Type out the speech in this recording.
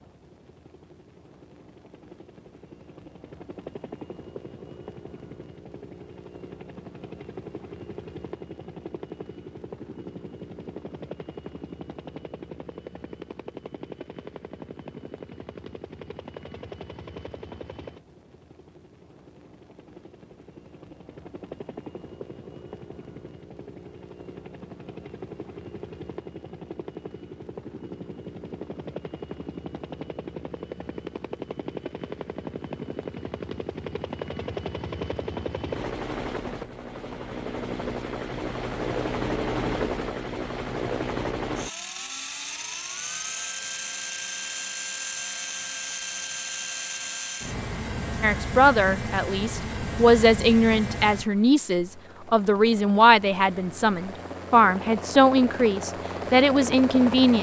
Eric's brother, at least, was as ignorant as her nieces of the reason why they had been summoned. The farm had so increased that it was inconvenient